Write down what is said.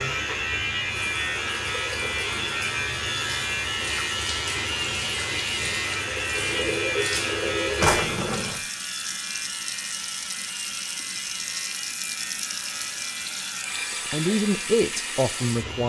And even it often requires